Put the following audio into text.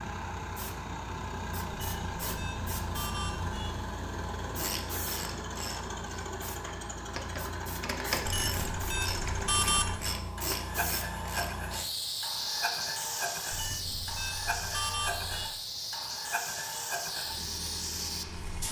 (no speech)